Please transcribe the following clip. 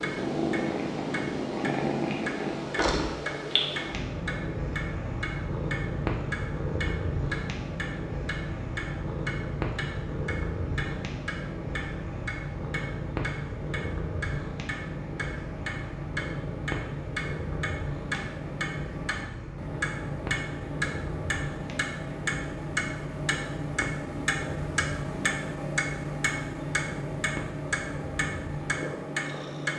(no speech)